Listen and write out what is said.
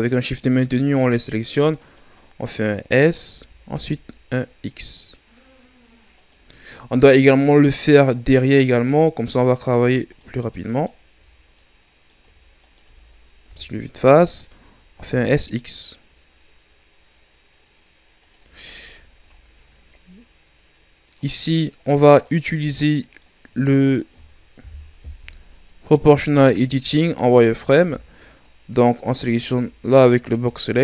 Avec un shift maintenu, on les sélectionne. On fait un S, ensuite un X. On doit également le faire derrière également, comme ça on va travailler plus rapidement. Sur le vue de face, on fait un SX. Ici, on va utiliser le Proportional Editing en wireframe. Donc, on sélectionne là avec le Box Select.